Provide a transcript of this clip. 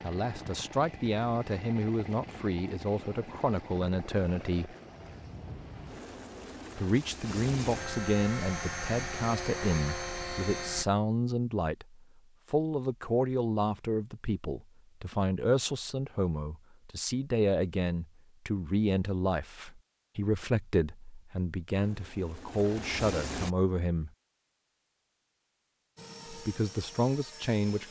Alas, to strike the hour to him who is not free is also to chronicle an eternity. To reach the green box again and the Tadcaster Inn, with its sounds and light, full of the cordial laughter of the people, to find Ursus and Homo, to see Dea again, to re-enter life. He reflected, and began to feel a cold shudder come over him. Because the strongest chain which